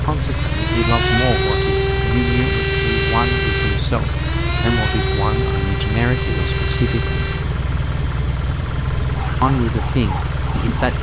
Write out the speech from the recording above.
Consequently, he loves more what is convenient with one with himself than what is one only generically or specifically. One with a thing is that